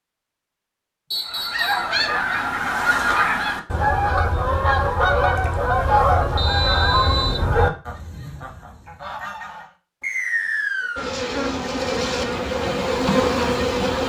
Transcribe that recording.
(no speech)